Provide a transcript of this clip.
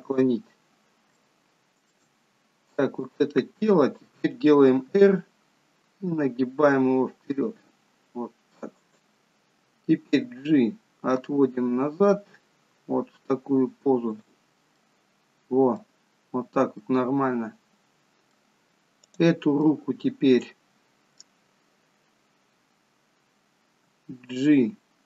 наклонить так вот это тело. Теперь делаем R и нагибаем его вперед. Вот так. Теперь G отводим назад. Вот в такую позу. Вот так вот нормально. Эту руку теперь G